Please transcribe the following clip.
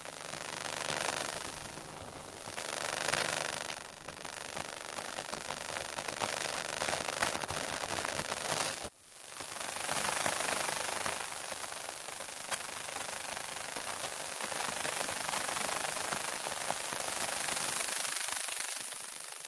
(no speech)